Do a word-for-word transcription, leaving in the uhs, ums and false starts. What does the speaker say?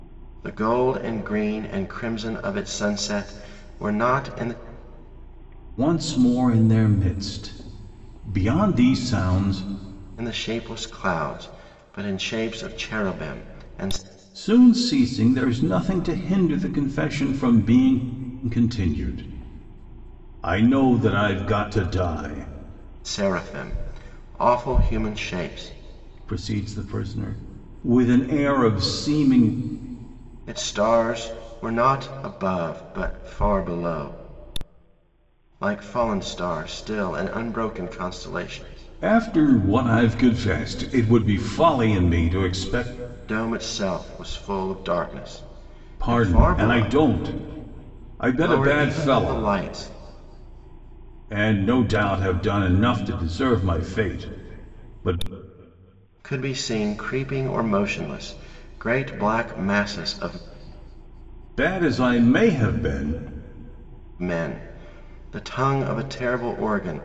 The gold and green and crimson of its sunset were not in the... Once more in their midst. Beyond these sounds, in the shapeless clouds, but in shapes of cherubim, and soon ceasing, there is nothing to hinder the confession from being continued. I know that I've got to die. Seraphim, awful human shapes, proceeds the prisoner, with an air of seeming... Its stars were not above, but far below, like fallen stars, still and unbroken constellations. After what I've confessed, it would be folly in me to expect... The dome itself was full of darkness. Pardon, and, and I don't. I've been a bad fellow. The lights. And no doubt have done enough to deserve my fate. But... could be seen creeping or motionless, great black masses of... Bad as I may have been... men. The tongue of a terrible organ